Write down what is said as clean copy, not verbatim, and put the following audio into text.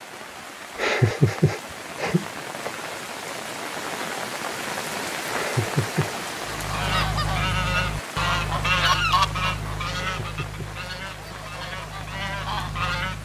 (no speech)